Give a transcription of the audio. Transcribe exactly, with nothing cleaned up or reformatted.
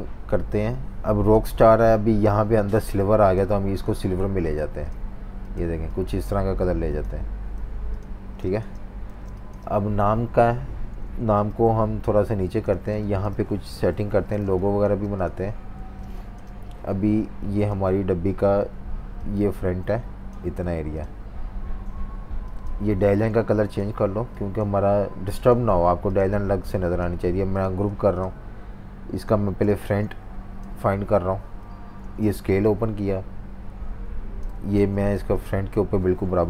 करते हैं। अब रॉक स्टार है, अभी यहाँ पे अंदर सिल्वर आ गया तो हम इसको सिल्वर में ले जाते हैं। ये देखें कुछ इस तरह का कलर ले जाते हैं, ठीक है। अब नाम का है, नाम को हम थोड़ा सा नीचे करते हैं, यहाँ पे कुछ सेटिंग करते हैं, लोगो वगैरह भी बनाते हैं। अभी ये हमारी डब्बी का ये फ्रंट है, इतना एरिया। ये डायलाइन का कलर चेंज कर लो क्योंकि हमारा डिस्टर्ब ना हो, आपको डायलाइन अलग से नज़र आनी चाहिए। मैं ग्रुप कर रहा हूँ, इसका मैं पहले फ्रंट फाइंड कर रहा हूँ। ये स्केल ओपन किया, ये मैं इसका फ्रंट के ऊपर बिल्कुल बराबर